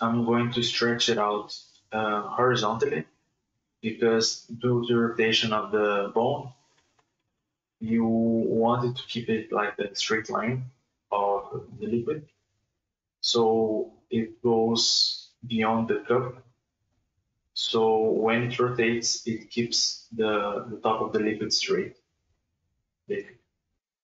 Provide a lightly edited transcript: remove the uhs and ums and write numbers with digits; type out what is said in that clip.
I'm going to stretch it out horizontally, because due to rotation of the bone, you wanted to keep it like the straight line of the liquid, so it goes beyond the cup. So when it rotates, it keeps the top of the liquid straight.